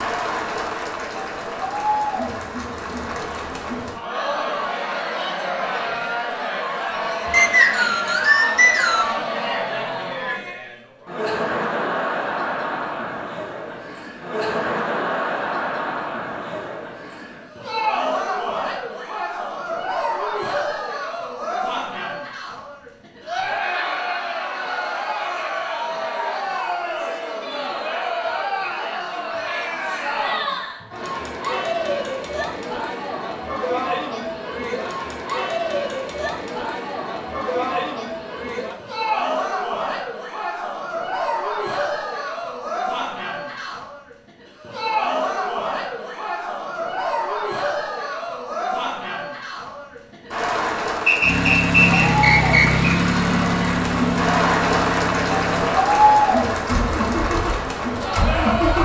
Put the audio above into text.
(no speech)